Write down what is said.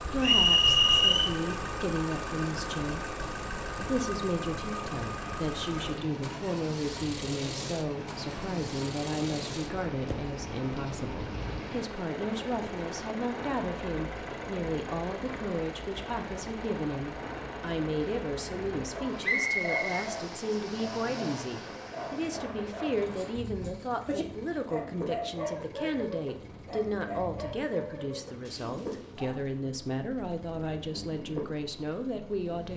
Perhaps, said he, getting up from his chair, this is Major Tifto, that she should do the former would be to me so surprising that I must regard it as impossible. His partner's roughness had knocked out of him nearly all the courage which office had given him. I made ever so many speeches till at last it seemed to be quite easy. It is to be feared that even the thoughtful political convictions of the candidate did not altogether produce the result. Together in this matter, I thought I'd just let your Grace know that we ought to